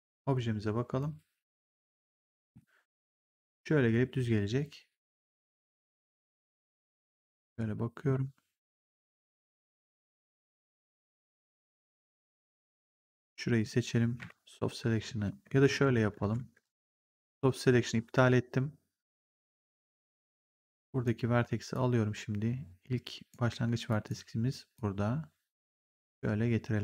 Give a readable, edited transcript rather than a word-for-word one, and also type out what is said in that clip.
Objemize bakalım. Şöyle gelip düz gelecek. Şöyle bakıyorum. Şurayı seçelim. Soft Selection'ı ya da şöyle yapalım. Soft Selection'ı iptal ettim. Buradaki vertex'i alıyorum şimdi. İlk başlangıç vertex'imiz burada. Şöyle getirelim.